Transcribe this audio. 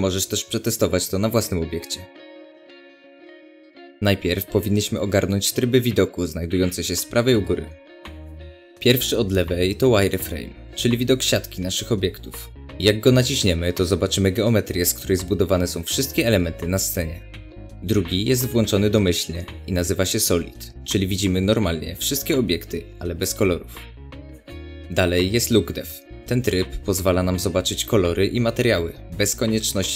Możesz też przetestować to na własnym obiekcie. Najpierw powinniśmy ogarnąć tryby widoku znajdujące się z prawej u góry. Pierwszy od lewej to wireframe, czyli widok siatki naszych obiektów. Jak go naciśniemy, to zobaczymy geometrię, z której zbudowane są wszystkie elementy na scenie. Drugi jest włączony domyślnie i nazywa się solid, czyli widzimy normalnie wszystkie obiekty, ale bez kolorów. Dalej jest look dev. Ten tryb pozwala nam zobaczyć kolory i materiały, bez konieczności